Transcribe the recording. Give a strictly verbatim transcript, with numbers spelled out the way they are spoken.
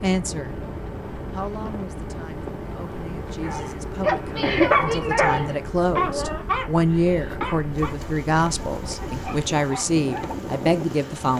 Answer. How long was the time from the opening of Jesus' public career until the time that it closed? One year, according to the three Gospels, which I received. I beg to give the following.